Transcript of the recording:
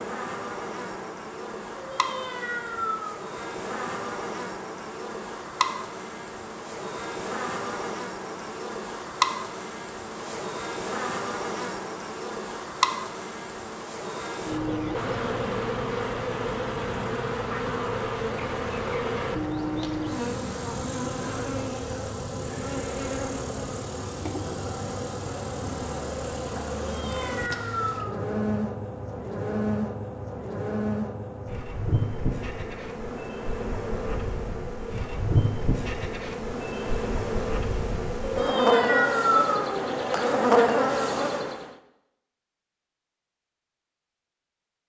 (no speech)